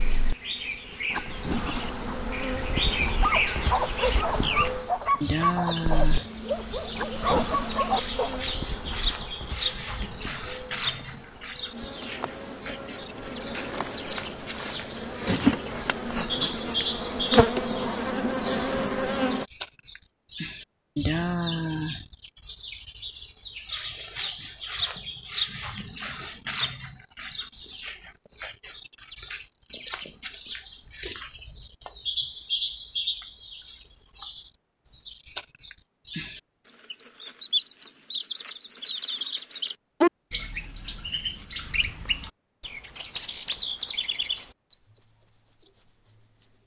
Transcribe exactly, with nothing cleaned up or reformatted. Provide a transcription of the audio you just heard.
Dah. Dah.